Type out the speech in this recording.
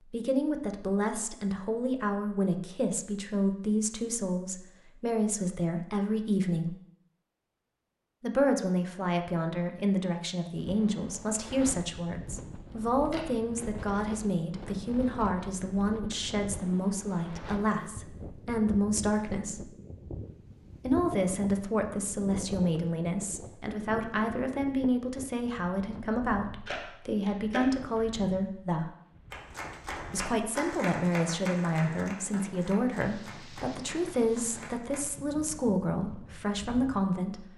Beginning with that blessed and holy hour when a kiss betrothed these two souls, Marius was there every evening. The birds, when they fly up yonder in the direction of the angels, must hear such words. Of all the things that God has made, the human heart is the one which sheds the most light, alas, and the most darkness. In all this, and athwart this celestial maidenliness, and without either of them being able to say how it had come about, they had begun to call each other thou. It was quite simple that Marius should admire her, since he adored her, but the truth is that this little schoolgirl, fresh from the convent,